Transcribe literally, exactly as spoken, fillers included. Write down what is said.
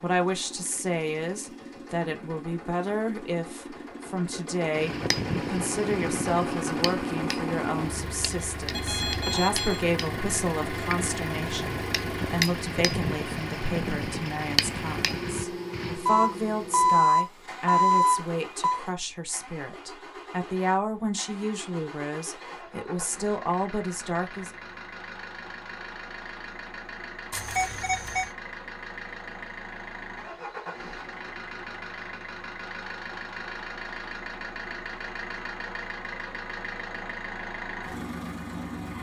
What I wish to say is that it will be better if, from today, you consider yourself as working for your own subsistence. Jasper gave a whistle of consternation and looked vacantly from the paper to Marion's countenance. The fog-veiled sky added its weight to crush her spirit. At the hour when she usually rose, it was still all but as dark as...